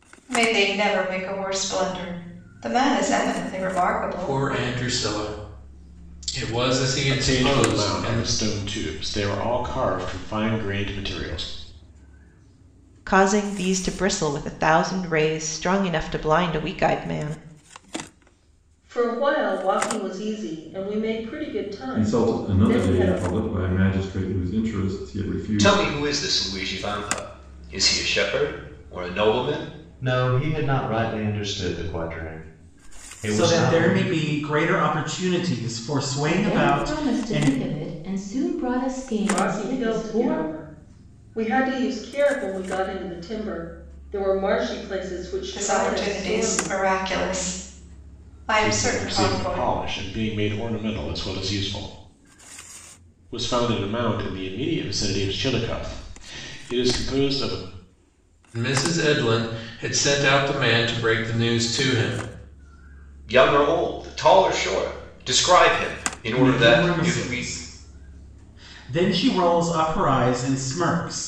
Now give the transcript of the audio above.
May they never make a worse blunder. The man is eminently remarkable. Poor Aunt Drusilla. It was as he had supposed. And the stone tubes. They were all carved from fine-grained materials, causing these to bristle with 1,000 rays strong enough to blind a weak-eyed man. For a while, walking was easy, and we made pretty good time. Consulted another day in public by a magistrate whose interests he had refused. Tell me, who is this Luigi Vampa? Is he a shepherd or a nobleman? No, he had not rightly understood the quatrain. So that there may be greater opportunities for swaying about promised to think of it, and soon brought us games. We had to use care when we got into the timber. There were marshy places which this opportunity is miraculous. I am certain polish and being made ornamental as well as useful. Was found in a mound in the immediate vicinity of Chillicothe. It is composed of a... Mrs. Edlin had sent out the man to break the news to him. Young or old, tall or short, describe him, in order that if we... Then she rolls up her eyes and smirks.